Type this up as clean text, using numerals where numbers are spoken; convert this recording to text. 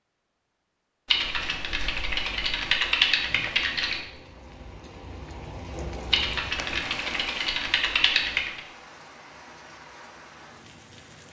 (no speech)